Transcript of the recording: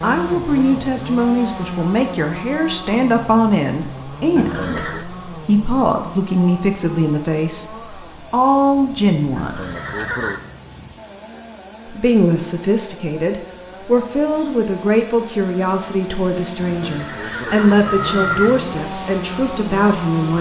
I will bring you testimonies which will make your hair stand up on end, and," he paused, looking me fixedly in the face, "all genuine." Being less sophisticated, were filled with a grateful curiosity toward the stranger, and left the chill doorsteps and trooped about him in